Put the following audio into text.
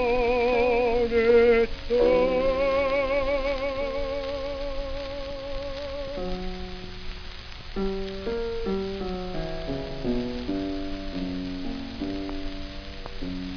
(no speech)